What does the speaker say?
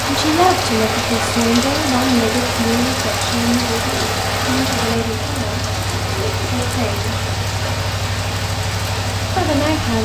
And she loved to look at his slender, one-legged blue Dutchman body into the lady colour, 18. Brother Magpie